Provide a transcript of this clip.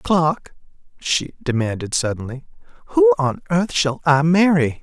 "Clark," she demanded suddenly, "who on earth shall I marry?"